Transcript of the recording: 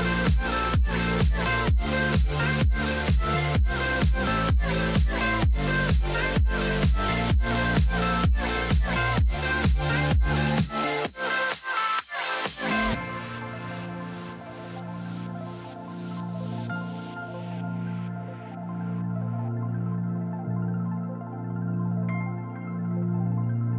(no speech)